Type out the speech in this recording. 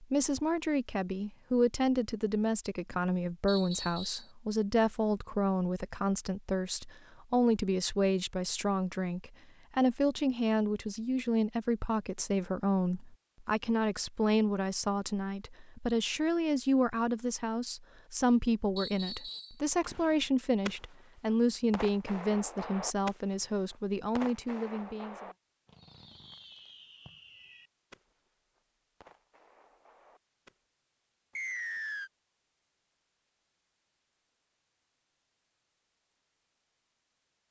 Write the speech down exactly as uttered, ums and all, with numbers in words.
Missus Marjorie Kebby, who attended to the domestic economy of Berwin's house, was a deaf old crone with a constant thirst, only to be assuaged by strong drink, and a filching hand which was usually in every pocket save her own. I cannot explain what I saw tonight, but as surely as you were out of this house, some people were in it. This exploration finished, and Lucian being convinced that himself and his host were the only two living beings in